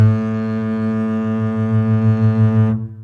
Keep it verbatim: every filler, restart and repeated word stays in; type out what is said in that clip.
(no speech)